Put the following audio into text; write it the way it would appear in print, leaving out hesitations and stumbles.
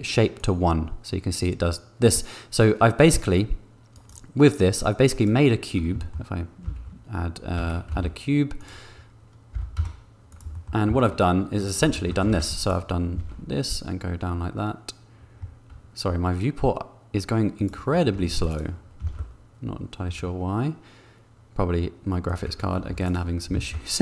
shape to 1. So you can see it does this. So I've basically, with this, I've basically made a cube. If I add a cube, and what I've done is essentially done this. So I've done this and go down like that. Sorry, my viewport is going incredibly slow. Not entirely sure why. Probably my graphics card again having some issues.